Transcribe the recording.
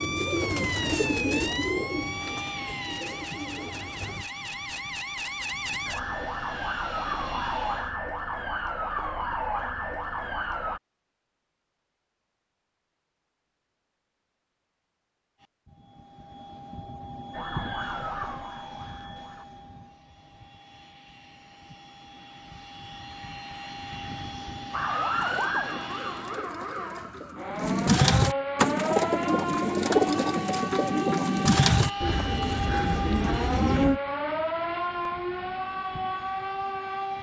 (no speech)